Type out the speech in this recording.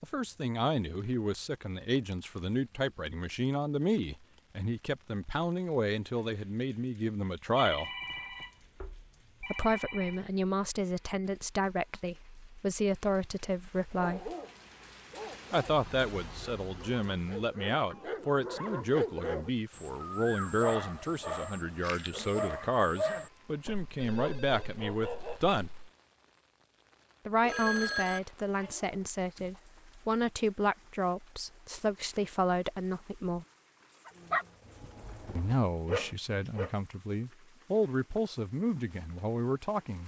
The first thing I knew, he was sicking the agents for the new typewriting machine onto me, and he kept them pounding away until they had made me give them a trial. A private room and your master's attendance directly, was the authoritative reply. I thought that would settle Jim and let me out, for it's no joke lugging beef or rolling barrels and tierces 100 yards or so to the cars, but Jim came right back at me with, "Done." The right arm was bared, the lancet inserted. 1 or 2 black drops sluggishly followed, and nothing more. "No," she said uncomfortably. "Old Repulsive moved again while we were talking.